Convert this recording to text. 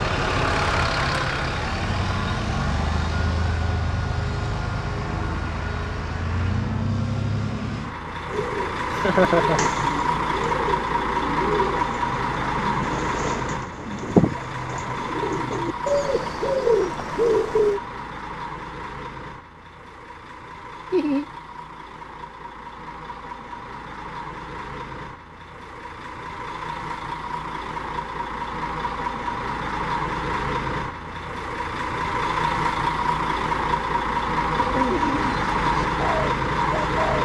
(no speech)